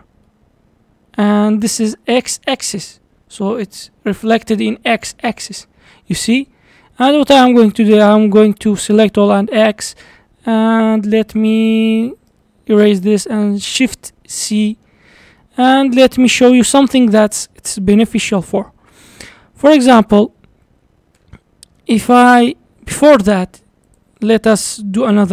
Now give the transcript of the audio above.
and this is x-axis, so it's reflected in x-axis, you see. And what I'm going to do, I'm going to select all and X, and let me erase this and Shift C, and let me show you something that's it's beneficial for. For example, if I before that, let us do another